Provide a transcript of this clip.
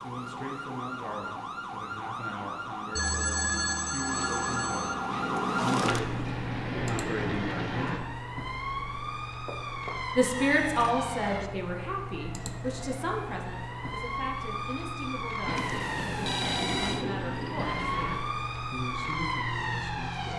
We went straight to Mount Darwin within half an hour. Found The spirits all said that they were happy, which to some present was a fact of inestimable value as a matter of course.